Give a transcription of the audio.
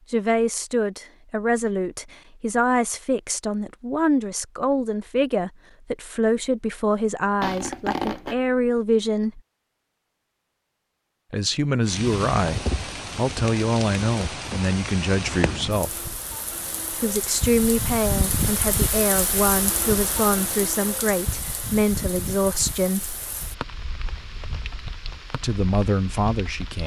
Gervase stood, irresolute, his eyes fixed on that wondrous golden figure that floated before his eyes like an aerial vision. As human as you or I, I'll tell you all I know, and then you can judge for yourself. He was extremely pale and had the air of one who has gone through some great mental exhaustion. To the mother and father she came.